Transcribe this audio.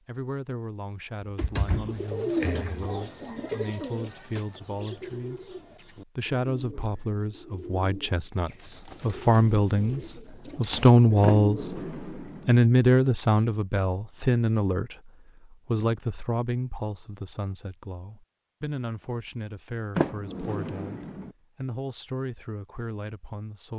Everywhere there were long shadows lying on the hills, on the roads, on the enclosed fields of olive trees. The shadows of poplars, of wide chestnuts, of farm buildings, of stone walls, and in mid-air the sound of a bell, thin and alert, was like the throbbing pulse of the sunset glow. It had been an unfortunate affair for his poor dad, and the whole story threw a queer light upon the